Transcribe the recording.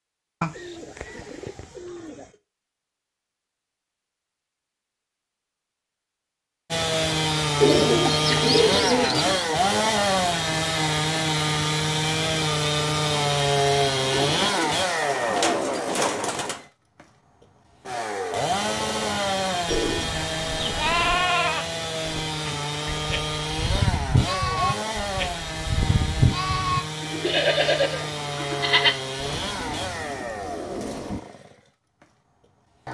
(no speech)